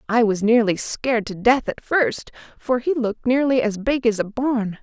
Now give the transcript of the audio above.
I was nearly scared to death at first, for he looked nearly as big as a barn.